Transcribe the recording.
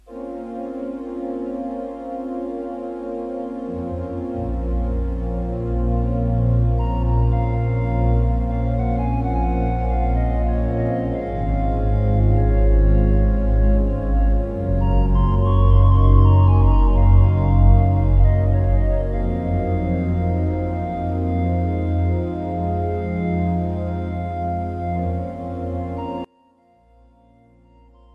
(no speech)